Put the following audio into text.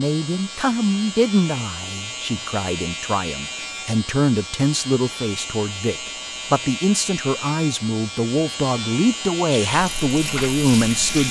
maiden, come, didn't I?" she cried in triumph, and turned a tense little face toward Vic. But the instant her eyes moved, the wolf dog leaped away half the width of the room and stood